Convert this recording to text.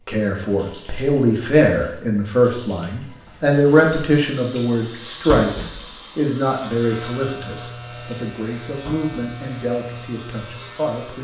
care for palely fair in the first line, and the repetition of the word strikes is not very felicitous, but the grace of movement and delicacy of touch are pleasing.